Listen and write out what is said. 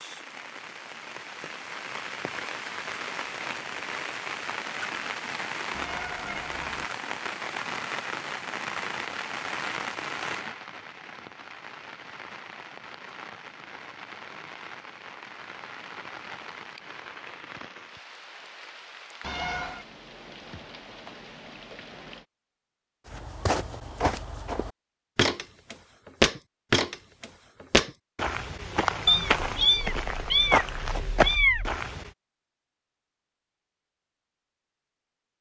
(no speech)